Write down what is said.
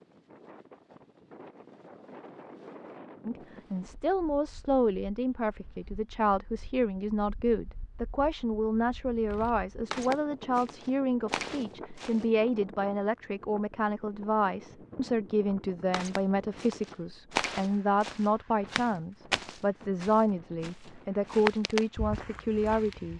And still more slowly and imperfectly to the child whose hearing is not good. The question will naturally arise as to whether the child's hearing of speech can be aided by an electric or mechanical device. Names are given to them by metaphysicus, and that not by chance, but designedly, and according to each one's peculiarity.